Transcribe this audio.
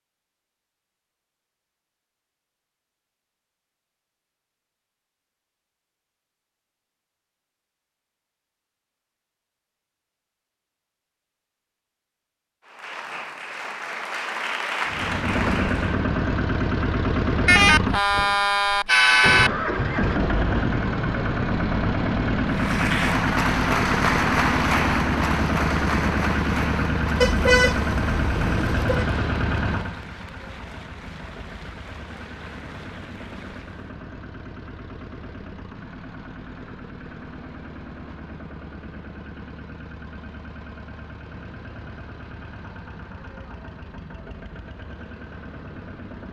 (no speech)